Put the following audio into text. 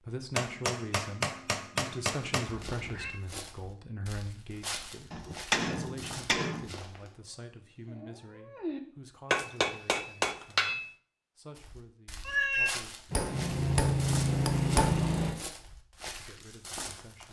For this natural reason, these discussions were precious to Mrs. Gold in her engaged state. The desolation of everything, like the sight of human misery, whose causes were very penetrating. Such were the obvious to get rid of the confession.